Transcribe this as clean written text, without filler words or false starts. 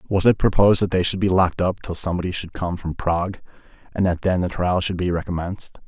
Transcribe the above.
Was it proposed that they should be locked up till somebody should come from Prague, and that then the trial should be recommenced?